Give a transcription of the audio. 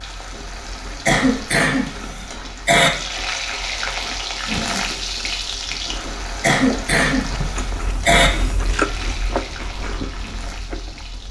(no speech)